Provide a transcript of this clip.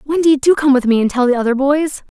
Wendy, do come with me and tell the other boys.